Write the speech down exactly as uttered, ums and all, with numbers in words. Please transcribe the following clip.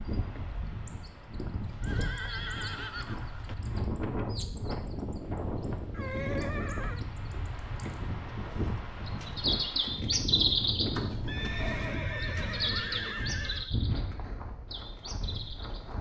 (no speech)